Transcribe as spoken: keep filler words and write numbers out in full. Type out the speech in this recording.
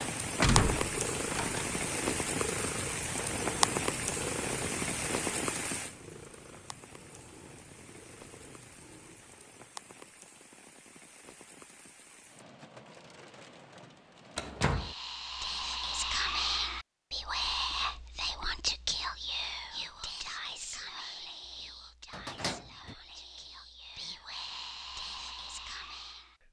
(no speech)